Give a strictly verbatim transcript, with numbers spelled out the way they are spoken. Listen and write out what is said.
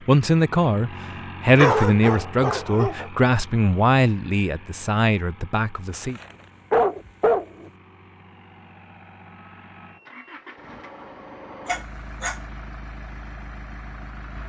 Once in the car, headed for the nearest drugstore, grasping wildly at the side or at the back of the seat.